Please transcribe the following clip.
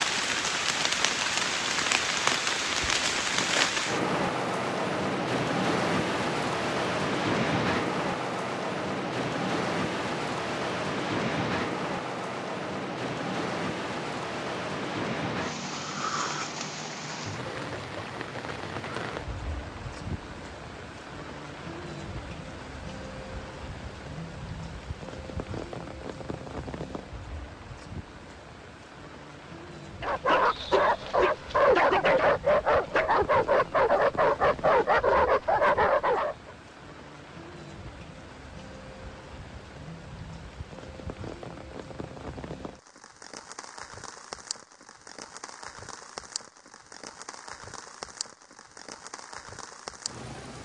(no speech)